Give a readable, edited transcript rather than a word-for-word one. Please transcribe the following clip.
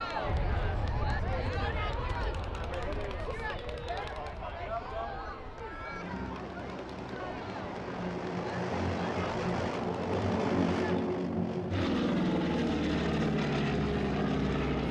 (no speech)